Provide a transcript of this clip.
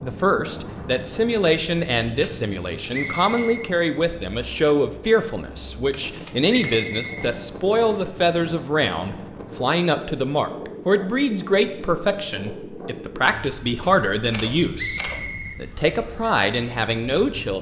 The first, that simulation and dissimulation commonly carry with them a show of fearfulness, which, in any business, doth spoil the feathers of round, flying up to the mark. For it breeds great perfection, if the practice be harder than the use. That take a pride in having no children